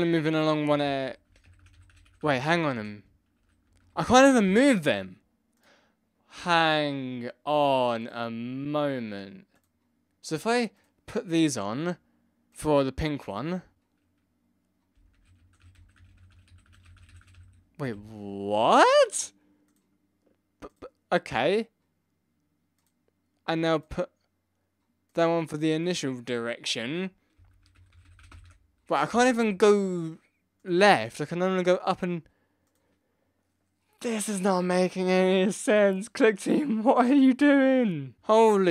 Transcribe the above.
moving along one wait, hang on. I can't even move them. Hang on a moment. So if I put these on for the pink one. Wait, what? Okay. And now put that one for the initial direction. But I can't even go left. I can only go up and... This is not making any sense. Click team, what are you doing? Holy